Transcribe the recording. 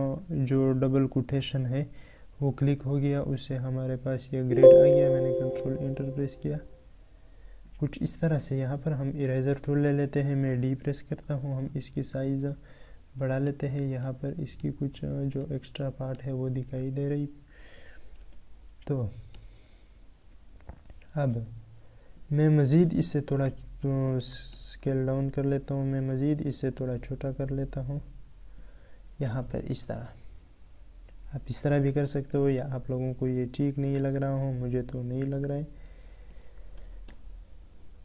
जो double quotation है वो क्लिक हो गया, उससे हमारे पास ये ग्रेड आ गया। मैंने कंट्रोल एंटर प्रेस किया। कुछ इस तरह से यहाँ पर हम इरेज़र टूल ले लेते हैं। मैं डी प्रेस करता हूँ, हम इसकी साइज़ बढ़ा लेते हैं। यहाँ पर इसकी कुछ जो एक्स्ट्रा पार्ट है वो दिखाई दे रही। तो अब मैं मज़ीद इससे थोड़ा स्केल डाउन कर लेता हूँ। मैं मज़ीद इससे थोड़ा छोटा कर लेता हूँ यहाँ पर इस तरह। आप इस तरह भी कर सकते हो, या आप लोगों को ये ठीक नहीं लग रहा हो, मुझे तो नहीं लग रहा है।